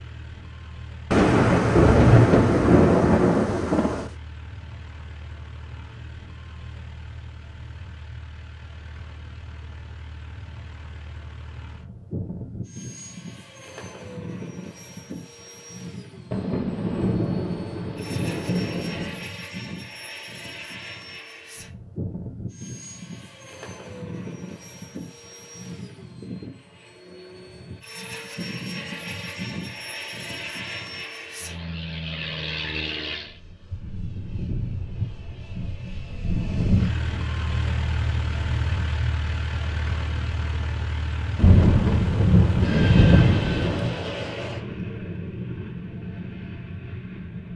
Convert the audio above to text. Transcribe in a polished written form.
(no speech)